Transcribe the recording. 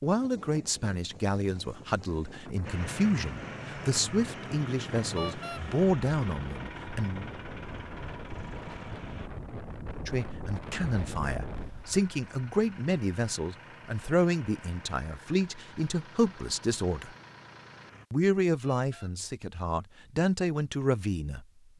While the great Spanish galleons were huddled in confusion, the swift English vessels bore down on them, and cannon fire, sinking a great many vessels and throwing the entire fleet into hopeless disorder. Weary of life and sick at heart, Dante went to Ravenna,